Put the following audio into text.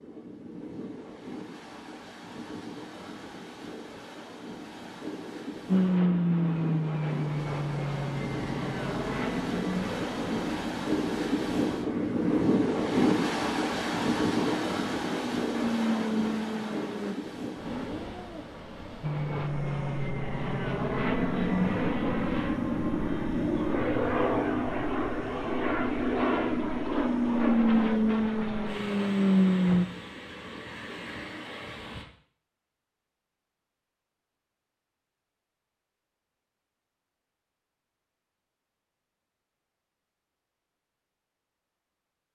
(no speech)